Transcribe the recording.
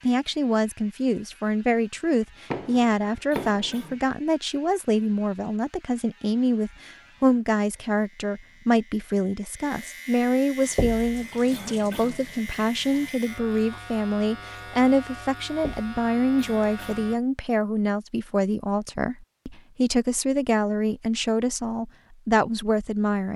He actually was confused, for in very truth, he had, after a fashion, forgotten that she was Lady Morville, not the cousin Amy with whom Guy's character might be freely discussed. Mary was feeling a great deal, both of compassion for the bereaved family and of affectionate, admiring joy for the young pair who knelt before the altar. He took us through the gallery and showed us all that was worth admiring.